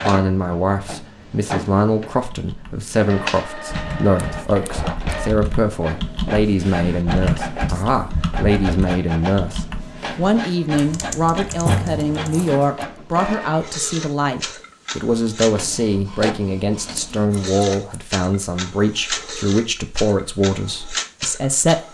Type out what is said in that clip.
Mine and my wife's, Mrs. Lionel Crofton of 7 Crofts, Oaks, Sarah Purfoy, lady's maid and nurse. Aha, lady's maid and nurse. One evening, Robert L. Cutting, New York, brought her out to see the light. It was as though a sea, breaking against a stone wall, had found some breach through which to pour its waters. As set